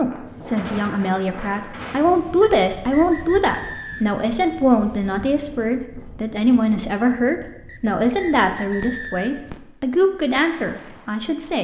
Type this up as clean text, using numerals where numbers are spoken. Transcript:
says young Amelia Pratt. "I won't do this, I won't do that." Now isn't "won't" the naughtiest word that anyone has ever heard? Now isn't that the rudest way? A goop could answer, I should say.